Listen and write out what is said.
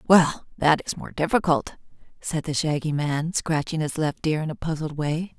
"Well, that is more difficult," said the Shaggy Man, scratching his left ear in a puzzled way.